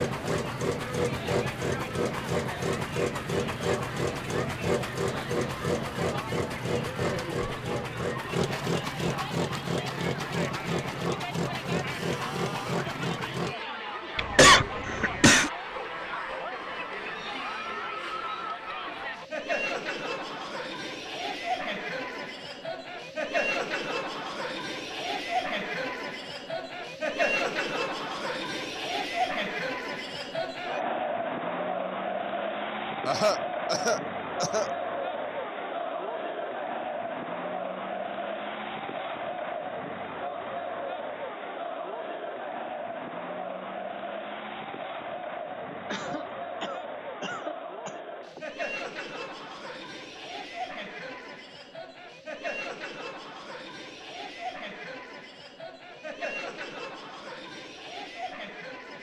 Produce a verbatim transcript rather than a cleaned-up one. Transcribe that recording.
(no speech)